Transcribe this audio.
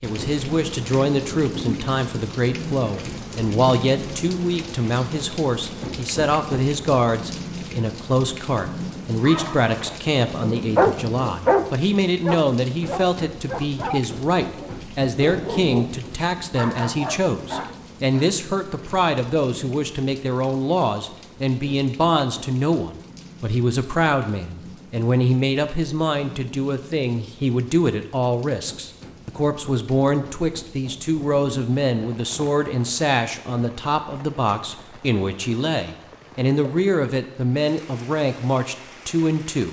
It was his wish to join the troops in time for the great flow, and while yet too weak to mount his horse, he set off with his guards in a close cart, and reached Braddock's camp on the 8th of July. But he made it known that he felt it to be his right as their king to tax them as he chose, and this hurt the pride of those who wished to make their own laws and be in bonds to no one. But he was a proud man, and when he made up his mind to do a thing, he would do it at all risks. The corpse was borne twixt these two rows of men, with the sword and sash on the top of the box in which he lay, and in the rear of it the men of rank marched 2 and 2.